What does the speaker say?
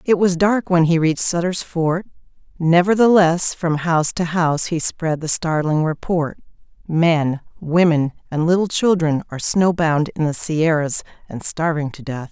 It was dark when he reached Sutter's Fort. Nevertheless, from house to house he spread the startling report. Men, women, and little children are snowbound in the Sierras and starving to death.